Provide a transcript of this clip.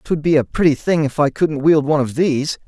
'Twould be a pretty thing if I couldn't wield one of these.